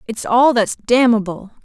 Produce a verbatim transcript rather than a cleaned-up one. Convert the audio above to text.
It's all that's damnable.